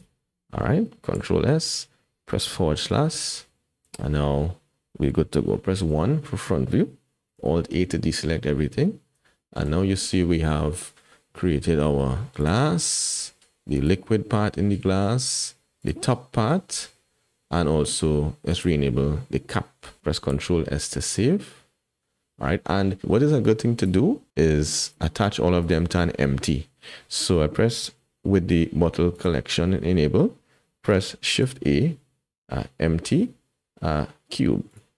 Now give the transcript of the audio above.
All right, Control S, press /, and now we're good to go. Press 1 for front view, Alt A to deselect everything. And now you see we have created our glass, the liquid part in the glass, the top part, and also let's re-enable the cap. Press Control S to save. All right, and what is a good thing to do is attach all of them to an empty. So I press with the bottle collection enable, press Shift A, empty cube.